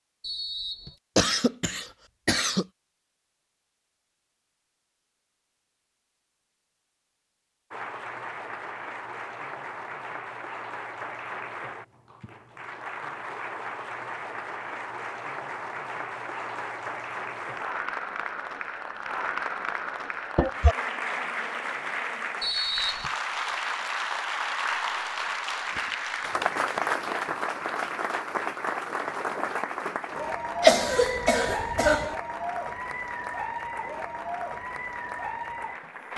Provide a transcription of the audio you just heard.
(no speech)